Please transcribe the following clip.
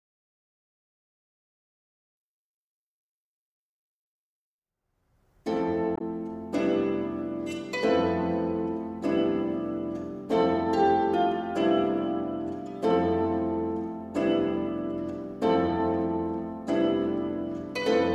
(no speech)